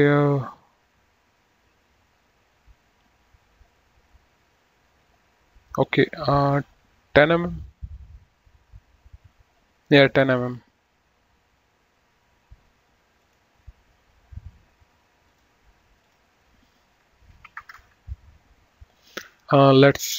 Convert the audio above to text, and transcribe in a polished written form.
video. Okay, 10 mm. Yeah, 10 mm. Let's